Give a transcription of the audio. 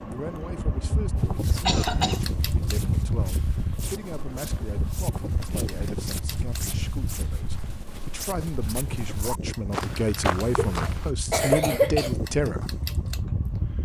He ran away from his first points in 11 and 12, setting up a masquerade clock by the aid of some scampish schoolfellows, which frightened the monkish watchmen of the gates away from their posts, nearly dead with terror.